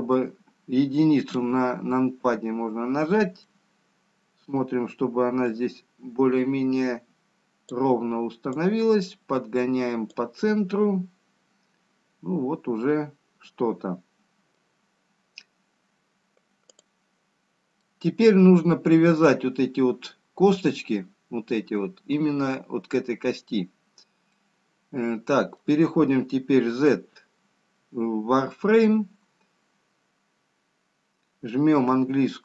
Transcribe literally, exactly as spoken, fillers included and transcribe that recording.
единицу на нанпаде можно нажать. Смотрим, чтобы она здесь более-менее ровно установилась. Подгоняем по центру. Ну вот уже что-то. Теперь нужно привязать вот эти вот косточки, вот эти вот, именно вот к этой кости. Так, переходим теперь Z в Warframe. Жмем английскую